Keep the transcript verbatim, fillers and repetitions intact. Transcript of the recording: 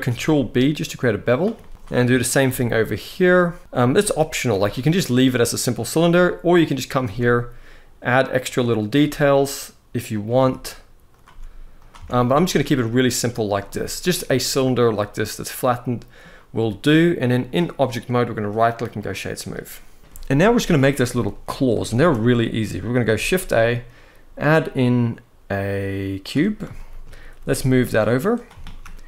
Control B just to create a bevel. And do the same thing over here. Um, it's optional, like you can just leave it as a simple cylinder, or you can just come here, add extra little details if you want. Um, but I'm just gonna keep it really simple like this. Just a cylinder like this that's flattened will do. And then in object mode, we're gonna right click and go shade smooth. And now we're just gonna make this little claws, and they're really easy. We're gonna go Shift A, add in a cube. Let's move that over.